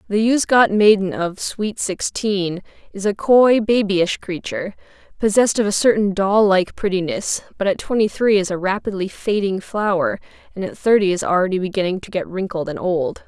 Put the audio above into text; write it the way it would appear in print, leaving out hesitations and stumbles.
The Yozgat maiden of Sweet 16 is a coy, babyish creature, possessed of a certain doll-like prettiness, but at 23 is a rapidly fading flower, and at 30 is already beginning to get wrinkled and old.